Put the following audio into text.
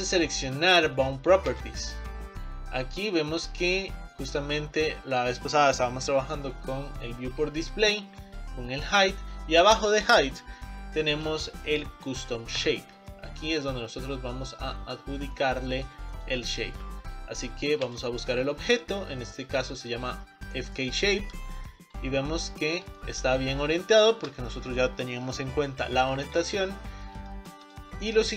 seleccionar Bound Properties. Aquí vemos que justamente la vez pasada estábamos trabajando con el Viewport Display, con el Height, y abajo de Height tenemos el Custom Shape. Aquí es donde nosotros vamos a adjudicarle el Shape. Así que vamos a buscar el objeto, en este caso se llama FK Shape, y vemos que está bien orientado porque nosotros ya teníamos en cuenta la orientación. Y lo